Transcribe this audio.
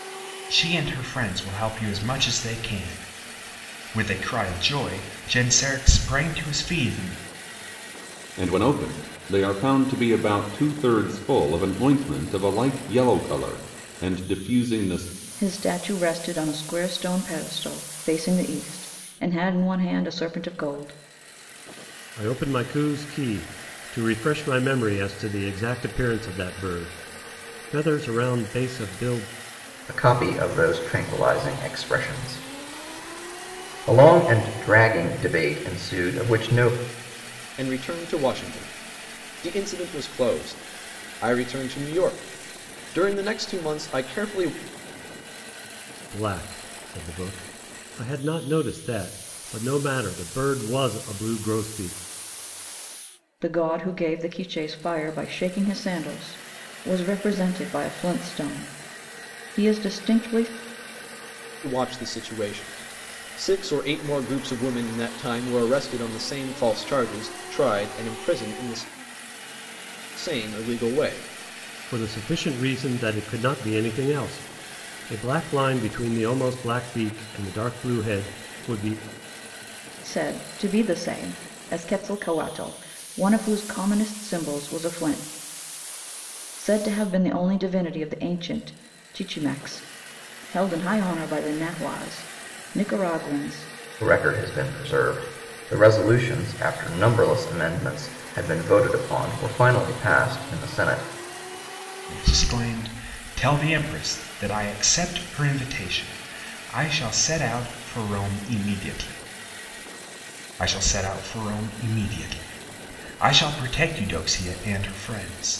She and her friends will help you as much as they can." With a cry of joy, Genseric sprang to his feet and when opened, they are found to be about 2/3 full of an ointment of a light yellow color, and diffusing this. His statue rested on a square stone pedestal facing the east, and had in one hand a serpent of gold. I opened my Ku's key to refresh my memory as to the exact appearance of that bird. Feathers around base of bill. A copy of those tranquilizing expressions. A long and dragging debate ensued, of which no... and returned to Washington. The incident was closed. I returned to New York. During the next 2 months, I carefully... Black, said the book. I had not noticed that, but no matter, the bird was a blue grosbeak. The god who gave the Quiches fire by shaking his sandals was represented by a flint stone. He is distinctly... Watch the situation. 6 or 8 more groups of women in that time were arrested on the same false charges, tried, and imprisoned in the same illegal way. For the sufficient reason that it could not be anything else. A black line between the almost black beak and the dark blue head would be said to be the same as Quetzalcoatl, one of whose commonest symbols was a flint. Said to have been the only divinity of the ancient Chichimex, held in high honor by the Nahuas, Nicaraguans. The record has been preserved. The resolutions, after numberless amendments had been voted upon, were finally passed in the Senate. He exclaimed, "Tell the Empress that I accept her invitation. I shall set out for Rome immediately. I shall set out for Rome immediately. I shall protect Eudoxia and her friends.